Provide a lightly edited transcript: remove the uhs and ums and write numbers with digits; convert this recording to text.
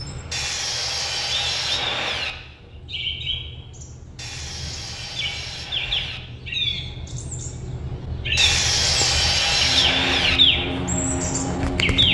(no speech)